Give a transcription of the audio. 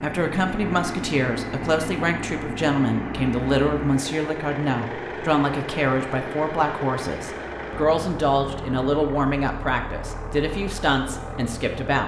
After a company of musketeers, a closely ranked troop of gentlemen, came the litter of Monsieur le Cardinal, drawn like a carriage by 4 black horses. Girls indulged in a little warming-up practice, did a few stunts, and skipped about.